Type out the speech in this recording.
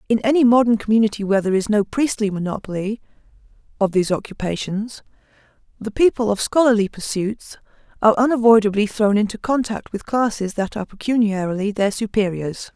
In any modern community where there is no priestly monopoly of these occupations, the people of scholarly pursuits are unavoidably thrown into contact with classes that are pecuniarily their superiors.